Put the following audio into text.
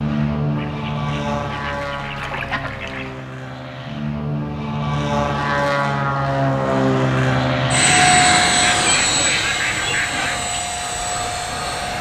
(no speech)